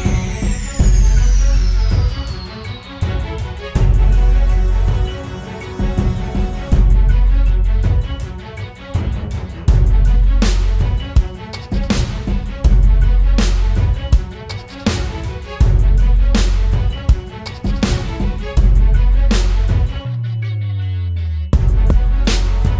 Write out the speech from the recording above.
(no speech)